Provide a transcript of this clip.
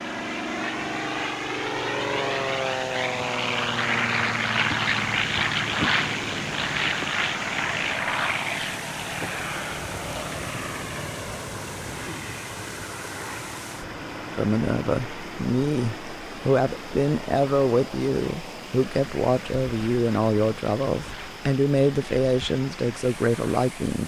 From Minerva, me, who have been ever with you, who kept watch over you in all your troubles, and who made the Phaeacians take so great a liking